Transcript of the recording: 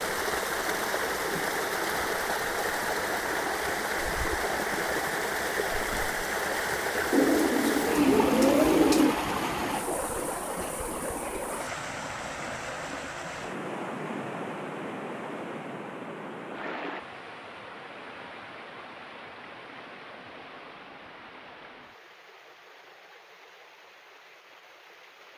(no speech)